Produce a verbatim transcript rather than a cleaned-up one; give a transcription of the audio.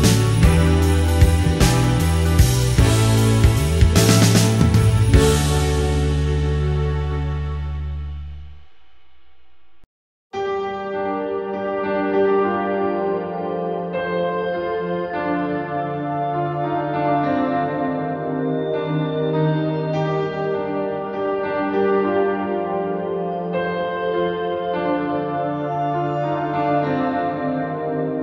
(no speech)